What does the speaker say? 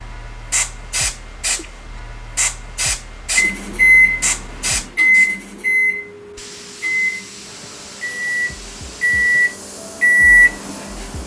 (no speech)